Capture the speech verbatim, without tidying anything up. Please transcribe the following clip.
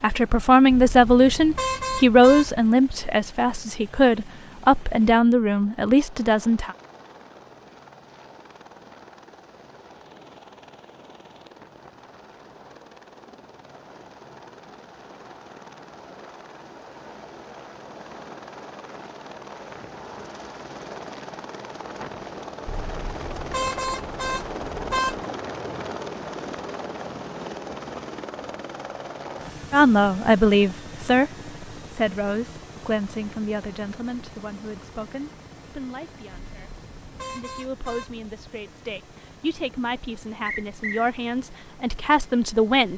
After performing this evolution, he rose and limped as fast as he could up and down the room at least a dozen times. Brownlow, I believe, sir, said Rose, glancing from the other gentleman to the one who had spoken. It's been life beyond her. And if you oppose me in this great stake, you take my peace and happiness in your hands, and cast them to the wind.